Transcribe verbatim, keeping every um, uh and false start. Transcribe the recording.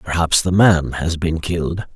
Perhaps the man has been killed.